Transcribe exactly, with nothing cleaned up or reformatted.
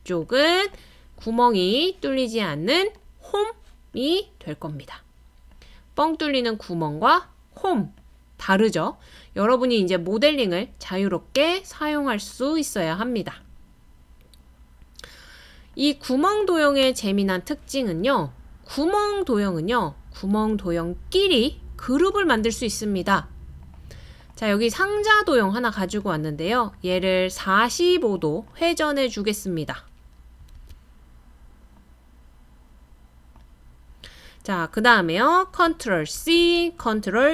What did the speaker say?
쪽은 구멍이 뚫리지 않는 홈이 될 겁니다. 뻥 뚫리는 구멍과 홈 다르죠? 여러분이 이제 모델링을 자유롭게 사용할 수 있어야 합니다. 이 구멍 도형의 재미난 특징은요. 구멍 도형은요. 구멍 도형끼리 그룹을 만들 수 있습니다. 자, 여기 상자 도형 하나 가지고 왔는데요. 얘를 사십오 도 회전해 주겠습니다. 자, 그 다음에요. 컨트롤 C, 컨트롤